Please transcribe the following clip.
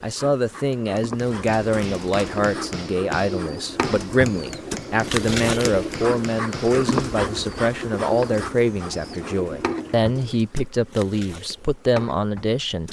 I saw the thing as no gathering of light hearts and gay idleness, but grimly, after the manner of poor men poisoned by the suppression of all their cravings after joy. Then he picked up the leaves, put them on a dish, and